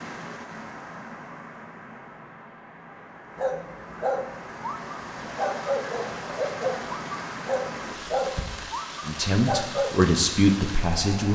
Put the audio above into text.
Contempt or dispute the passage with